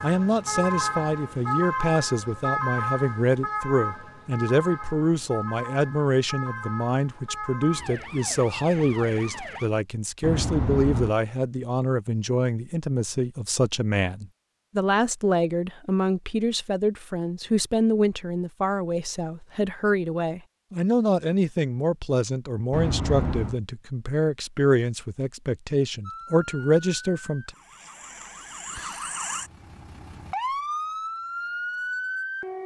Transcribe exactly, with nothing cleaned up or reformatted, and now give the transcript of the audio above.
I am not satisfied if a year passes without my having read it through, and at every perusal my admiration of the mind which produced it is so highly raised that I can scarcely believe that I had the honor of enjoying the intimacy of such a man. The last laggard among Peter's feathered friends who spend the winter in the faraway South had hurried away. I know not anything more pleasant or more instructive than to compare experience with expectation, or to register from time